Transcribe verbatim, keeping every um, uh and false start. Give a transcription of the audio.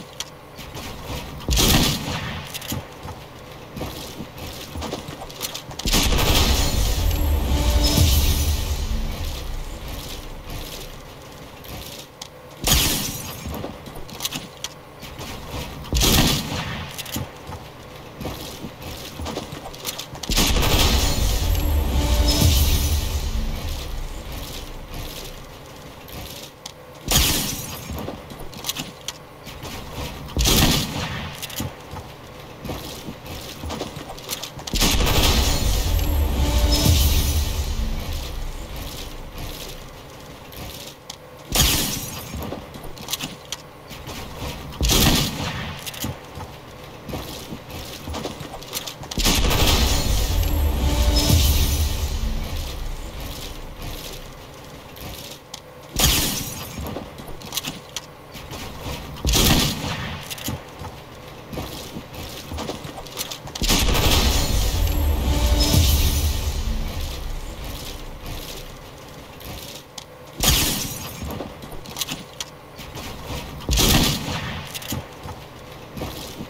(no speech)